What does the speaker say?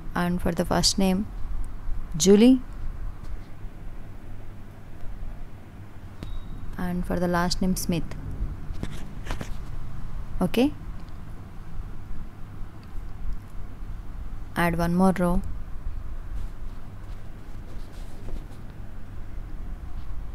And for the first name, Julie. And for the last name, Smith. Okay. Add one more row.